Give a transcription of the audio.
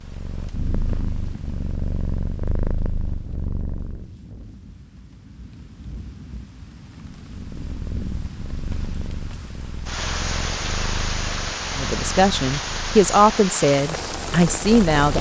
With the discussion, he has often said, "I see now that